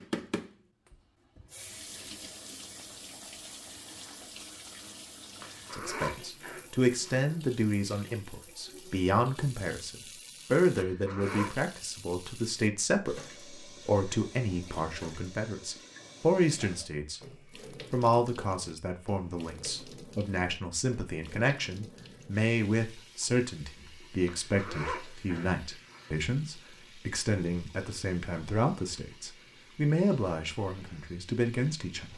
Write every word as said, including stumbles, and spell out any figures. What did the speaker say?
Expense to extend the duties on imports beyond comparison further than would be practicable to the states separately or to any partial confederacy. For Eastern states, from all the causes that form the links of national sympathy and connection, may with certainty be expected to unite nations, extending at the same time throughout the states, we may oblige foreign countries to bid against each other.